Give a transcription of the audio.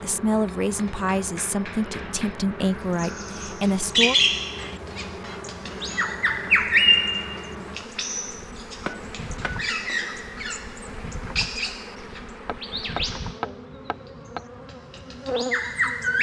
The smell of raisin pies is something to tempt an anchorite, and the stork...